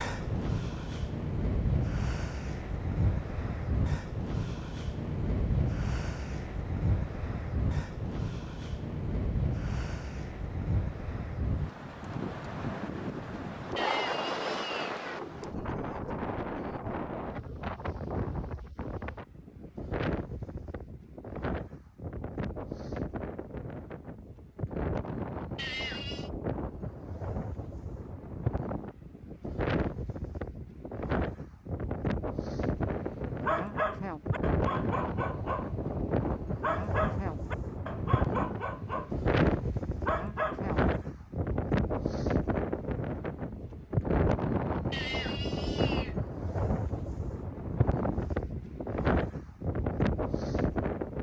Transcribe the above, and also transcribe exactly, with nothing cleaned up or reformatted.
Help. Help. Help.